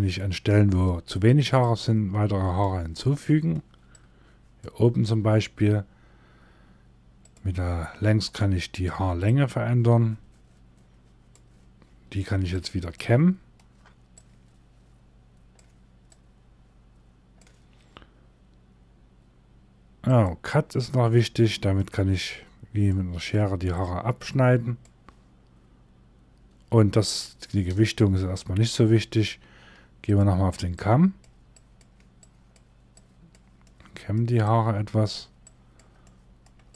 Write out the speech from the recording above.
Nämlich an Stellen, wo zu wenig Haare sind, weitere Haare hinzufügen. Hier oben zum Beispiel. Mit der Längs kann ich die Haarlänge verändern. Die kann ich jetzt wieder kämmen. Oh, Cut ist noch wichtig. Damit kann ich wie mit einer Schere die Haare abschneiden. Und die Gewichtung ist erstmal nicht so wichtig. Gehen wir nochmal auf den Kamm. Kämmen die Haare etwas.